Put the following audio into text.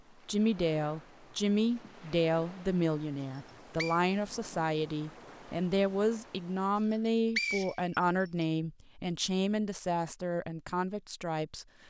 Jimmie Dale the millionaire, the lion of society, and there was ignominy for an honored name, and shame and disaster and convict stripes